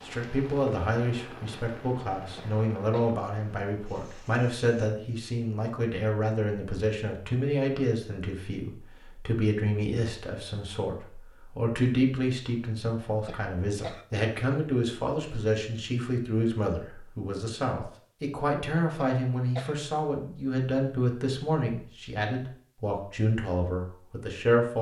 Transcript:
Strict people of the highly respectable class, knowing little about him by report, might have said that he seemed likely to err rather in the possession of too many ideas than too few, to be a dreamy ist of some sort, or too deeply steeped in some false kind of ism. They had come into his father's possession chiefly through his mother, who was the South. It quite terrified him when he first saw what you had done to it this morning, she added. Walked June Tolliver, with the sheriff